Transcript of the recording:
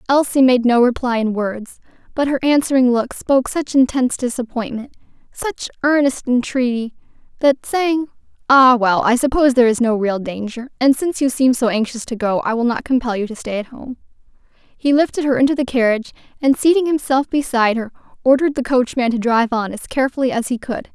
Elsie made no reply in words, but her answering look spoke such intense disappointment, such earnest entreaty, that saying, "Ah, well, I suppose there is no real danger, and since you seem so anxious to go, I will not compel you to stay at home." He lifted her into the carriage, and seating himself beside her, ordered the coachman to drive on as carefully as he could.